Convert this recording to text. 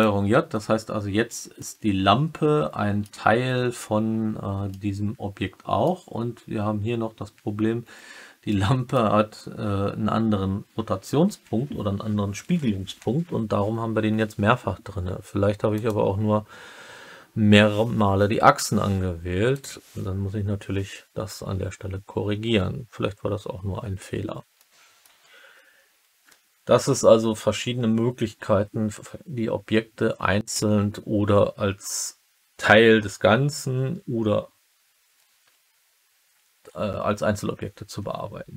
Das heißt also, jetzt ist die Lampe ein Teil von diesem Objekt auch, und wir haben hier noch das Problem, die Lampe hat einen anderen Rotationspunkt oder einen anderen Spiegelungspunkt, und darum haben wir den jetzt mehrfach drin. Vielleicht habe ich aber auch nur mehrere Male die Achsen angewählt. Dann muss ich natürlich das an der Stelle korrigieren. Vielleicht war das auch nur ein Fehler. Das ist also verschiedene Möglichkeiten, die Objekte einzeln oder als Teil des Ganzen oder als Einzelobjekte zu bearbeiten.